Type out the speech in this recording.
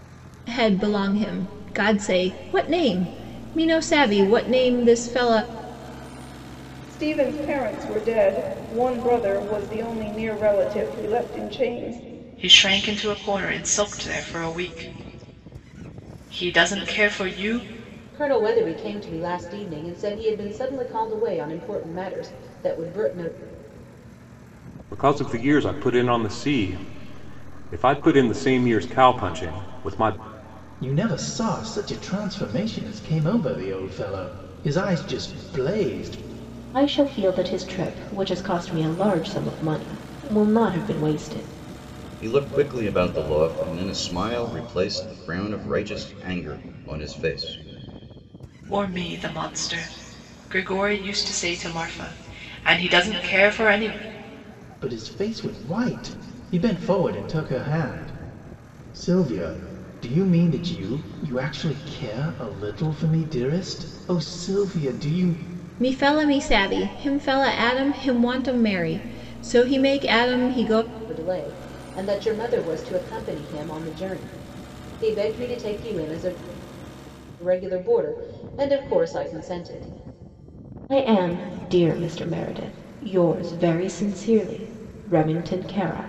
Head belong him. God say, what name? Me no savvy, what name this fella? Stephen's parents were dead. One brother was the only near relative we left in chains. He shrank into a corner and sulked there for a week. He doesn't care for you? Colonel Weatherby came to me last evening and said he had been suddenly called away on important matters that would burden because of the years I put in on the sea. If I'd put in the same years cowpunching, with my... You never saw such a transformation as came over the old fellow. His eyes just blazed. I shall feel that his trip, which has cost me a large sum of money, will not have been wasted. He looked quickly about the loft, and then a smile replaced the frown of righteous anger on his face. Or me, the monster. Grigori used to say to Marfa, and he doesn't care for anyone. But his face was white. He bent forward and took her hand. Sylvia, do you mean that you actually care a little for me, dearest? Oh, Sylvia, do you... Me fella me savvy. Him fella Adam, him want marry. So he make Adam, he go... ...the delay, and that your mother was to accompany him on the journey. He begged me to take you in as a regular boarder, and of course I consented. I am, dear Mr. Meredith, yours very sincerely, Remington Kara.